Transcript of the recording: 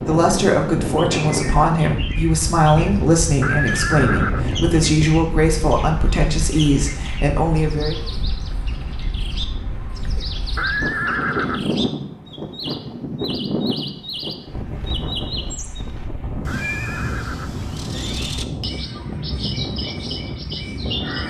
The luster of good fortune was upon him. He was smiling, listening, and explaining, with his usual graceful, unpretentious ease, and only a very...